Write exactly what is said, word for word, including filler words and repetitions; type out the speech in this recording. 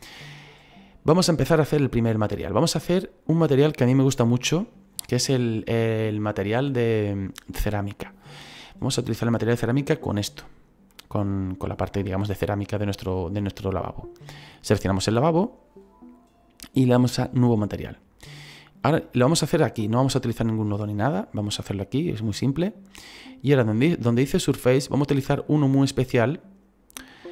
Vamos a empezar a hacer el primer material. Vamos a hacer un material que a mí me gusta mucho, que es el, el material de cerámica. Vamos a utilizar el material de cerámica con esto, con, con la parte, digamos, de cerámica de nuestro, de nuestro lavabo. Seleccionamos el lavabo y le damos a nuevo material. Ahora lo vamos a hacer aquí, no vamos a utilizar ningún nodo ni nada, vamos a hacerlo aquí, es muy simple. Y ahora donde, donde dice Surface vamos a utilizar uno muy especial,